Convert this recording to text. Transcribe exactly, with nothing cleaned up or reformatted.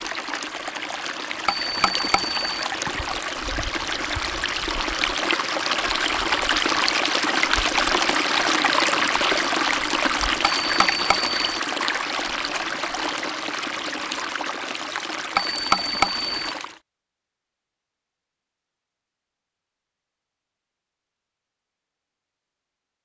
(no speech)